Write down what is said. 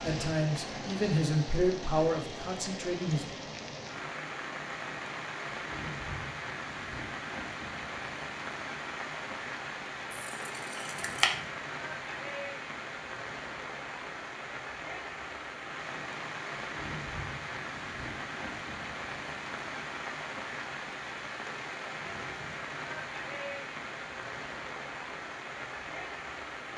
At times, even his impaired power of concentrating his